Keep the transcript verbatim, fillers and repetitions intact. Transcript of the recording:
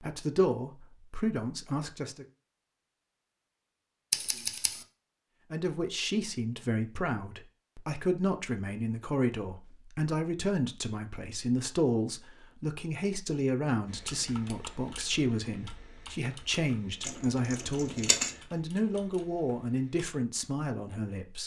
At the door, Prudence asked us to, and of which she seemed very proud. I could not remain in the corridor, and I returned to my place in the stalls, looking hastily around to see what box she was in. She had changed, as I have told you, and no longer wore an indifferent smile on her lips.